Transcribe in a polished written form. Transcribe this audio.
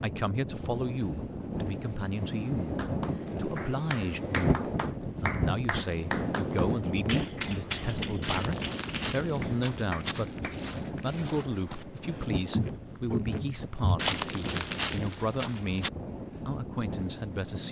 I come here to follow you, to be companion to you, to oblige you. And now you say you go and leave me in this detestable barrack? Very often, no doubt, but Madame Gordeloup, if you please, we will be geese apart, you people. Your brother and me, our acquaintance had better cease.